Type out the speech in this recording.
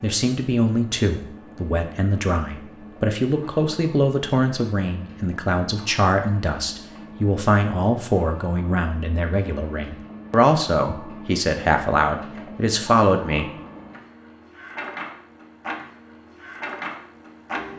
There seemed to be only two, the wet and the dry. But if you look closely below the torrents of rain and the clouds of char and dust, you will find all four going round in their regular ring. "For also," he said half aloud, "it has followed me."